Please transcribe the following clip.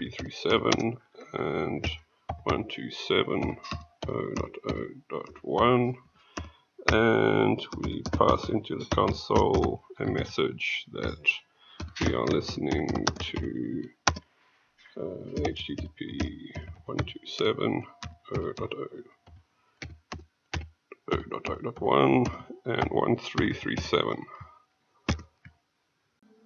337 and 127.0.0.1, and we pass into the console a message that we are listening to HTTP 127.0.0.1 and 1337.